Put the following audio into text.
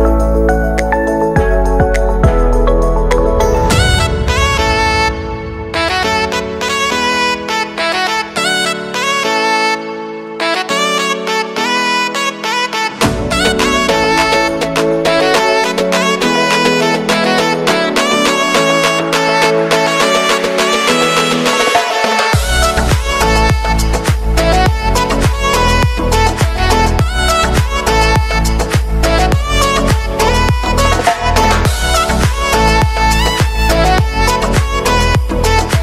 (no speech)